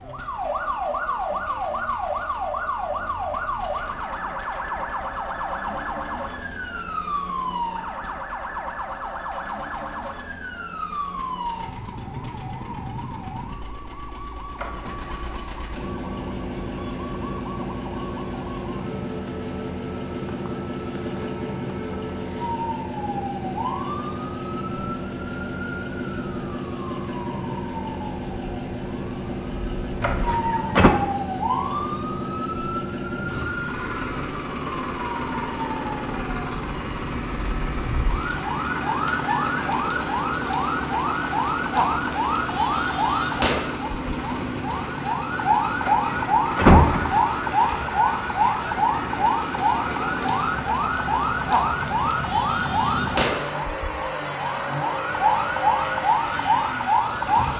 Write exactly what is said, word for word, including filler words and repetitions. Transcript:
(no speech)